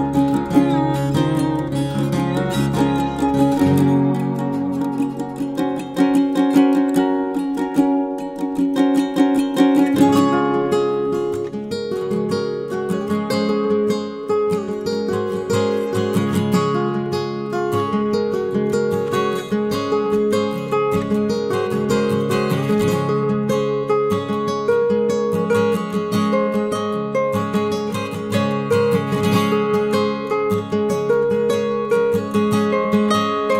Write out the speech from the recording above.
(no speech)